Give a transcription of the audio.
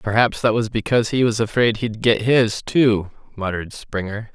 "Perhaps that was because he was afraid he'd get his, too," muttered Springer.